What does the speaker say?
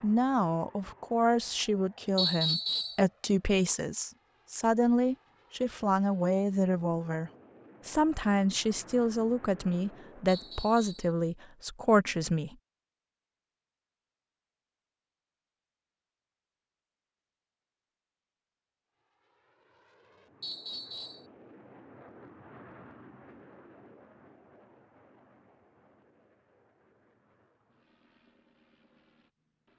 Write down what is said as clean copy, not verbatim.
Now, of course, she would kill him at 2 paces. Suddenly, she flung away the revolver. Sometimes she steals a look at me that positively scorches me.